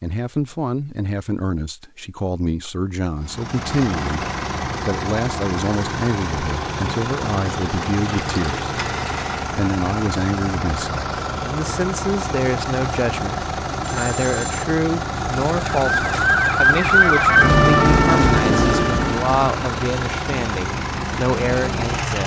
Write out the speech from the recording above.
and half in fun and half in earnest, she called me Sir John so continually that at last I was almost angry with her until her eyes were bedewed with tears, and then I was angry with myself. In the senses there is no judgment, neither a true nor false cognition which completely harmonizes with the law of the understanding. No error can exist.